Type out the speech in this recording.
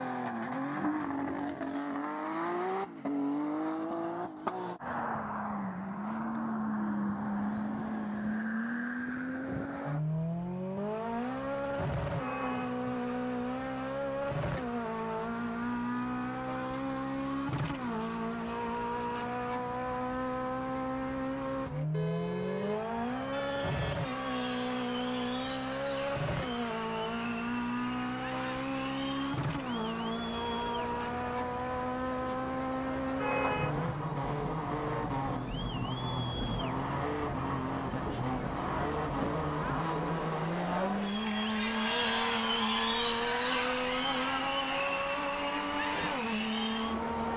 (no speech)